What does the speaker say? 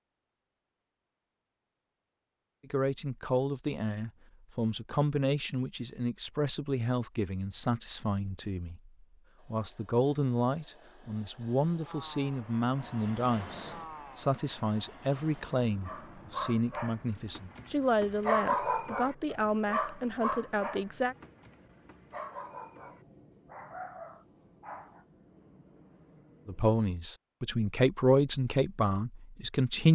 The invigorating cold of the air forms a combination which is inexpressibly health-giving and satisfying to me, whilst the golden light on this wonderful scene of mountain and ice satisfies every claim of scenic magnificence. She lighted a lamp, got the almanac, and hunted out the exact the ponies between Cape Royds and Cape Barne is continuous.